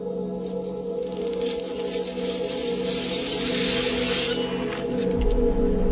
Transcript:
(no speech)